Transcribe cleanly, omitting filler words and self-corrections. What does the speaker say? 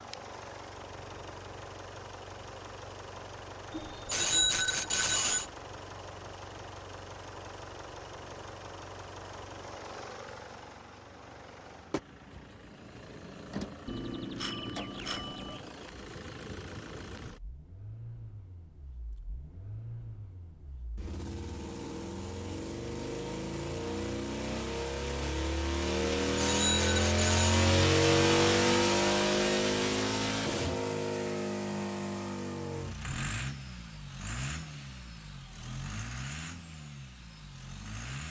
(no speech)